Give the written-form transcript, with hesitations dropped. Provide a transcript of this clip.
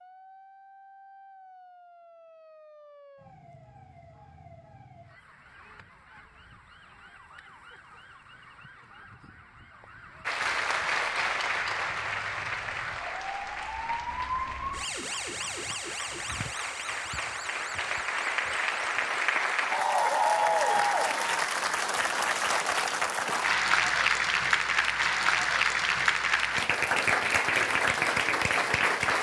(no speech)